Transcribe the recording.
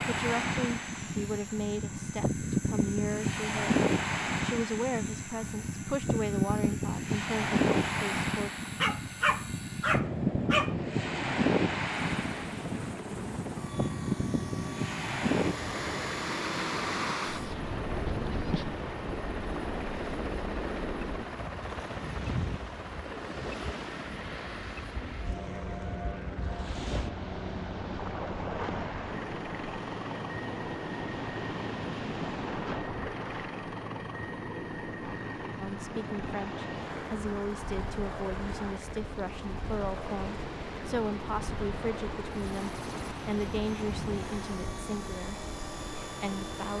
but directly he would have made a step to come nearer to her, she was aware of his presence, pushed away the watering pot, and turned her face toward him. Speaking French, as he always did to avoid using the stiff Russian plural form, so impossibly frigid between them, and the dangerously intimate singular, and bowed